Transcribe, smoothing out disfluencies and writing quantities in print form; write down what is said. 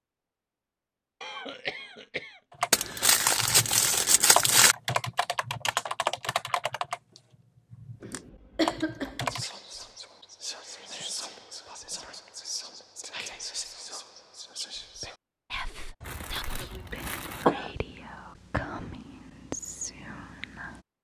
(no speech)